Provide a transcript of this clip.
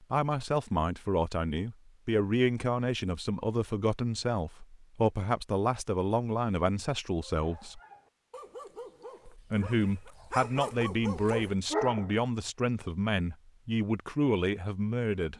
I myself might, for aught I knew, be a reincarnation of some other forgotten self, or perhaps the last of a long line of ancestral selves, and whom, had not they been brave and strong beyond the strength of men, ye would cruelly have murdered.